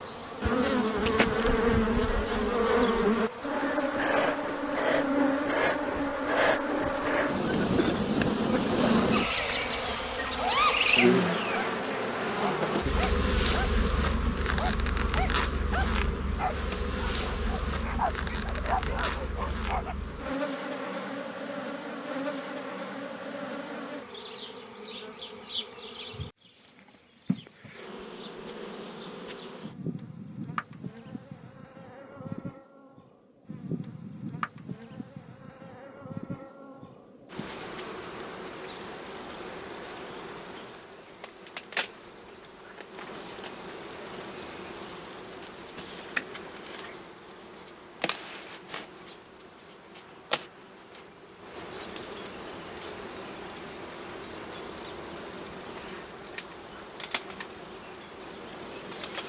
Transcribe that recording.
(no speech)